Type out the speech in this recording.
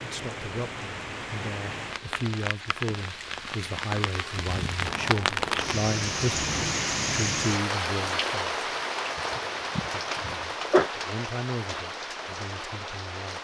stopped abruptly, and there, a few yards before them, was the highway to Rising Shore, lying in crystal between trees and warm stars. One time over it, the camping life.